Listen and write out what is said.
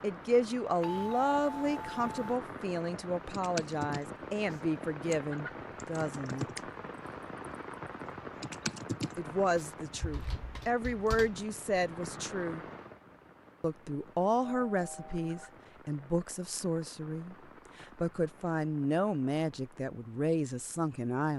It gives you a lovely, comfortable feeling to apologize and be forgiven, doesn't it? It was the truth. Every word you said was true. Looked through all her recipes and books of sorcery, but could find no magic that would raise a sunken island.